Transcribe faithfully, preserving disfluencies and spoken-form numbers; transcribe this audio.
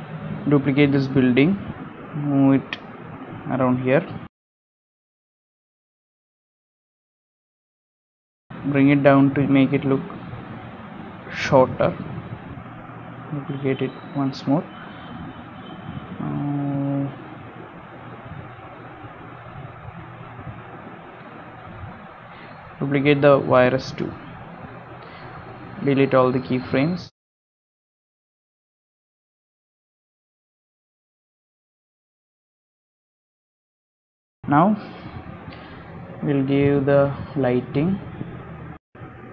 duplicate this building, move it around here, bring it down to make it look shorter, duplicate it once more. Uh, duplicate the virus too, delete all the keyframes. Now we'll give the lighting